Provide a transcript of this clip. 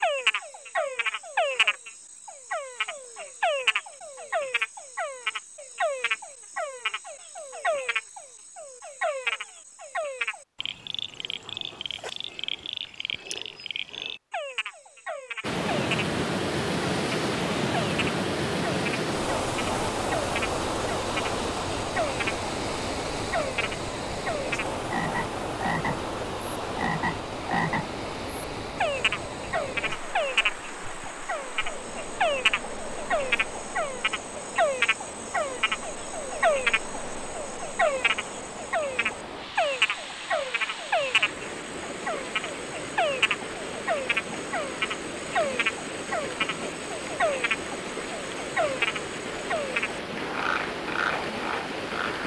(no speech)